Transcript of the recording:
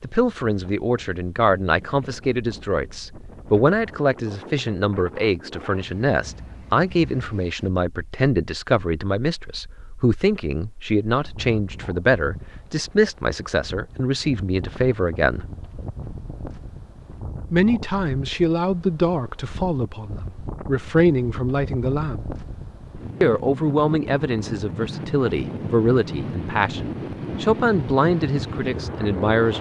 The pilferings of the orchard and garden I confiscated as droits, but when I had collected a sufficient number of eggs to furnish a nest, I gave information of my pretended discovery to my mistress, who, thinking she had not changed for the better, dismissed my successor and received me into favor again. Many times she allowed the dark to fall upon them, refraining from lighting the lamp. Here are overwhelming evidences of versatility, virility, and passion. Chopin blinded his critics and admirers